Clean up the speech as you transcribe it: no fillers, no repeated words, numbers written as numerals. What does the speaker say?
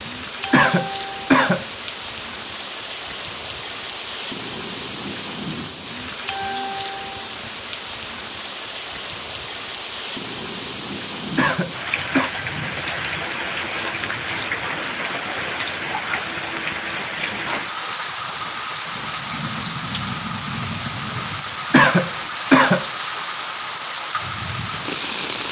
(no speech)